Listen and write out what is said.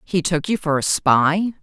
He took you for a spy?